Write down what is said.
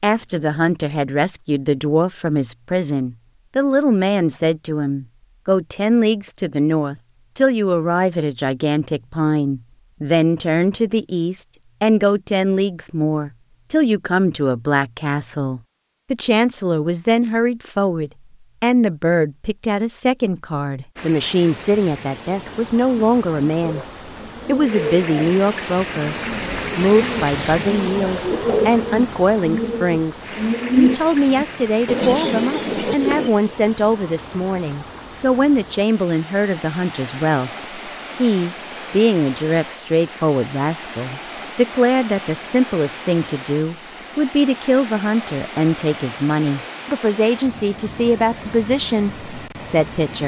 After the hunter had rescued the dwarf from his prison, the little man said to him, "Go 10 leagues to the north, till you arrive at a gigantic pine. Then turn to the east, and go 10 leagues more, till you come to a black castle." The Chancellor was then hurried forward, and the bird picked out a second card. The machine sitting at that desk was no longer a man. It was a busy New York broker, moved by buzzing wheels and uncoiling springs. "You told me yesterday to call them up and have one sent over this morning." So when the Chamberlain heard of the hunter's wealth, he, being a direct, straightforward rascal, declared that the simplest thing to do would be to kill the hunter and take his money. "Photographer's agency to see about the position," said Pitcher.